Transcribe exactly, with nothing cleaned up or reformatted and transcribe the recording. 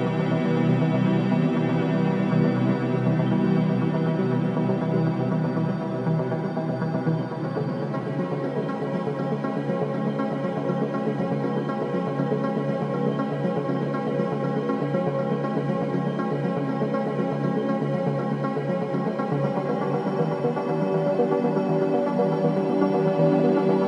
(no speech)